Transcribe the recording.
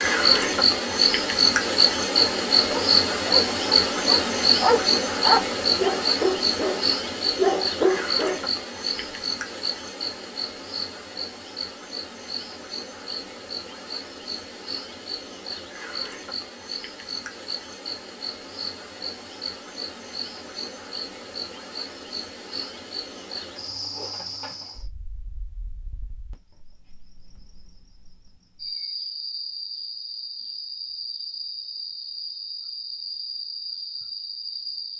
(no speech)